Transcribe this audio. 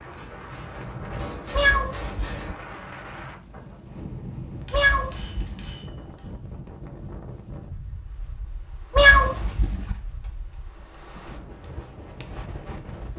(no speech)